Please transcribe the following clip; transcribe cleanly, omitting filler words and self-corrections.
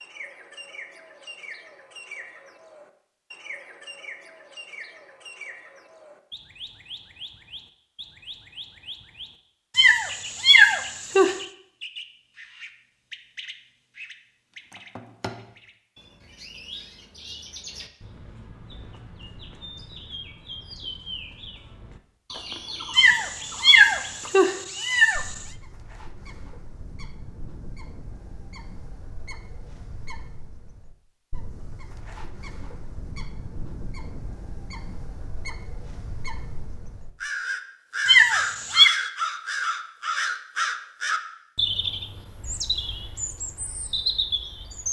(no speech)